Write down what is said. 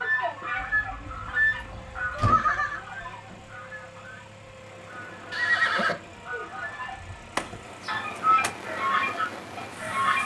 (no speech)